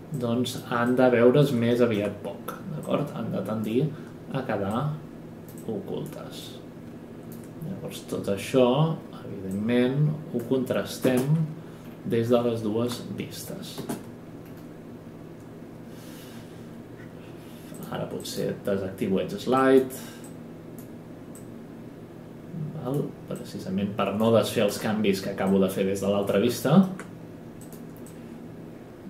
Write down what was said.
doncs han de veure's més aviat poc, d'acord? Han de tendir a quedar ocultes. Llavors tot això, evidentment, ho contrastem des de les dues vistes. Ara potser desactivo Edge Slide, precisament per no desfer els canvis que acabo de fer des de l'altra vista.